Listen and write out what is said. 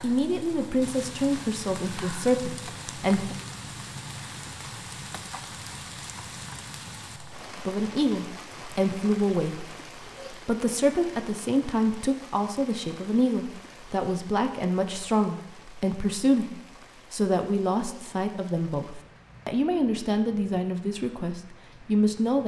Immediately the princess turned herself into a serpent and of an eagle and flew away. But the serpent at the same time took also the shape of an eagle that was black and much stronger, and pursued him, so that we lost sight of them both. You may understand the design of this request. You must know that